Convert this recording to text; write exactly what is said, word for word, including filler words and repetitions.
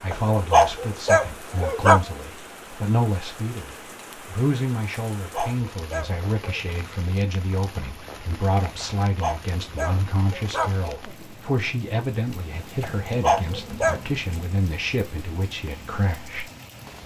I followed him a split second, more clumsily, but no less speedily, bruising my shoulder painfully as I ricocheted from the edge of the opening and brought up sliding against the unconscious girl, for she evidently had hit her head against the partition within the ship into which she had crashed.